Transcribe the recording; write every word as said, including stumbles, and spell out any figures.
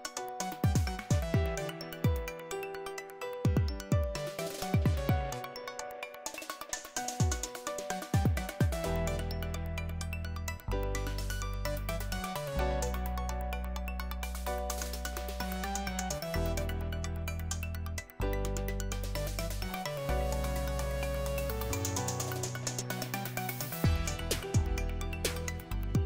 (no speech)